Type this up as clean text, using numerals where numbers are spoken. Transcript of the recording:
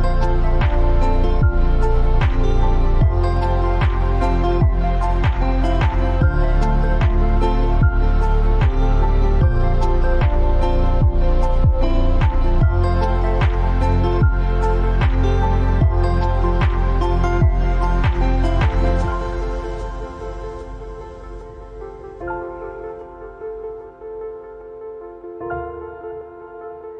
(no speech)